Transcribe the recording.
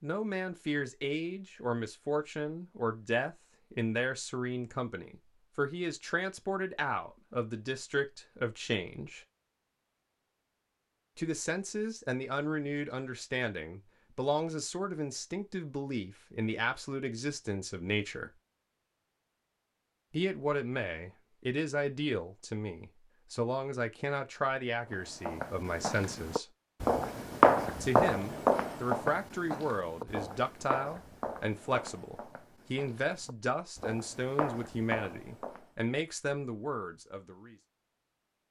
No man fears age, or misfortune, or death in their serene company, for he is transported out of the district of change. To the senses and the unrenewed understanding belongs a sort of instinctive belief in the absolute existence of nature. Be it what it may, it is ideal to me, so long as I cannot try the accuracy of my senses. To him, the refractory world is ductile and flexible. He invests dust and stones with humanity, and makes them the words of the reason.